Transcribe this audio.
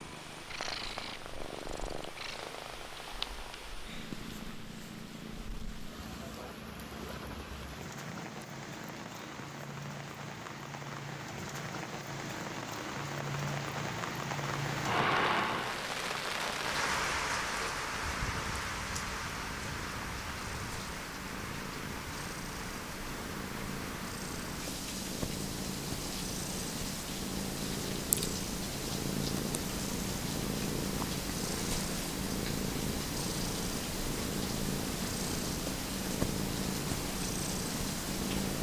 (no speech)